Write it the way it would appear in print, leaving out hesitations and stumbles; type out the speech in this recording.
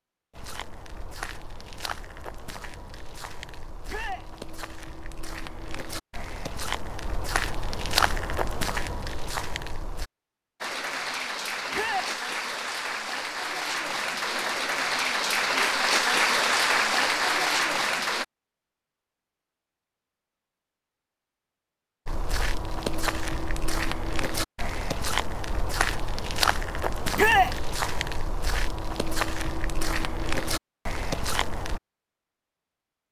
(no speech)